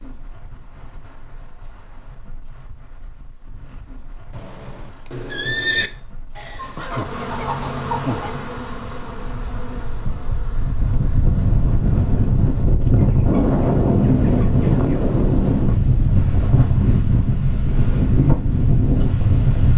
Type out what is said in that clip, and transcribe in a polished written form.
(no speech)